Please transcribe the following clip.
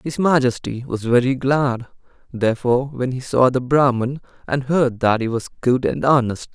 His Majesty was very glad. Therefore, when he saw the Brahman and heard that he was good and honest,